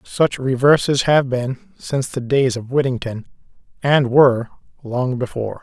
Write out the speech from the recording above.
Such reverses have been since the days of Whittington, and were long before.